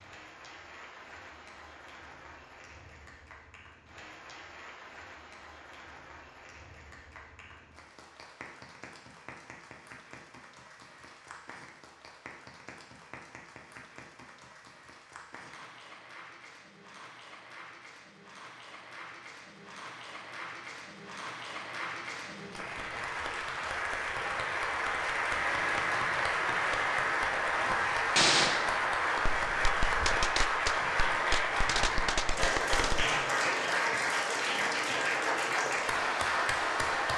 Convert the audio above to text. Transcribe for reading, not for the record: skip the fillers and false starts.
(no speech)